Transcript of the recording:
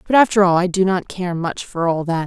But after all, I do not care much for all that.